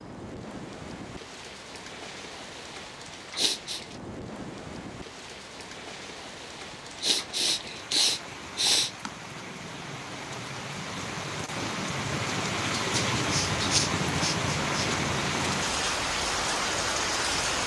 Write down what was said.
(no speech)